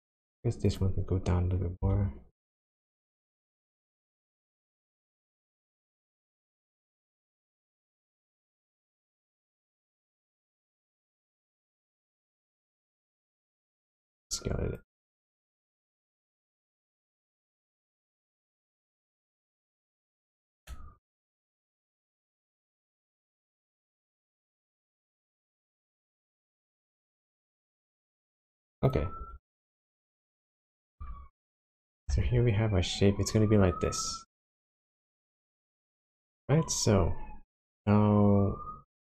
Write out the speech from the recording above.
I guess this one can go down a little bit more. Scale it. Okay. So here we have our shape. It's going to be like this. Right, so now